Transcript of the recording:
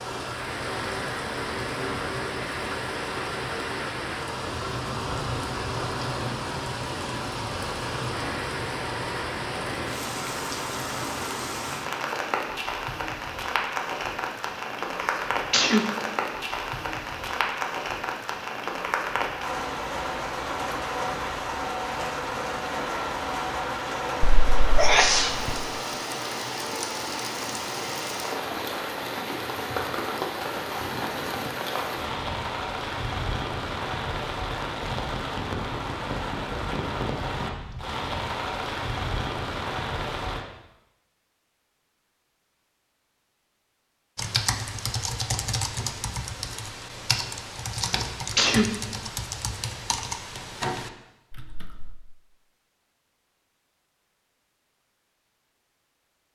(no speech)